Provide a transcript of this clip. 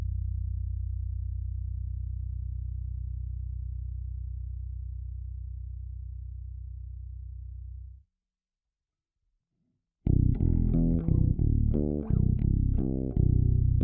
(no speech)